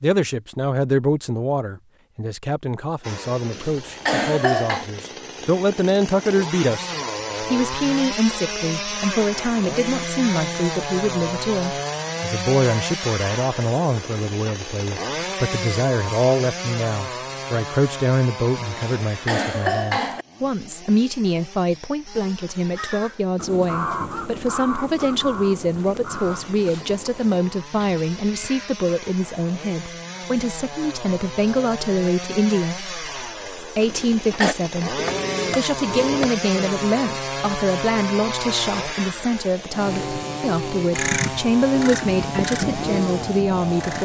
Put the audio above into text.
The other ships now had their boats in the water, and as Captain Coffin saw them approach, he called to his officers, "Don't let the Nantucketers beat us." He was puny and sickly, and for a time it did not seem likely that he would live at all. As a boy on shipboard, I had often longed for a little whale to play with, but the desire had all left me now, for I crouched down in the boat and covered my face with my hands. Once, a mutineer fired point-blank at him at 12 yards away, but for some providential reason Robert's horse reared just at the moment of firing and received the bullet in his own head. Went as second lieutenant of Bengal Artillery to India. 1857. They shot again and again, and at length Arthur à Bland lodged his shot in the centre of the target. Afterward, Chamberlain was made Adjutant General to the Army before